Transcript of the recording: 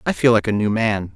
I feel like a new man.